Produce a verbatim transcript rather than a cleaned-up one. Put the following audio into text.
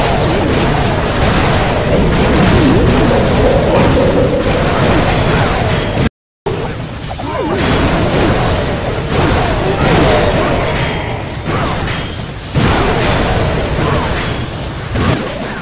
(no speech)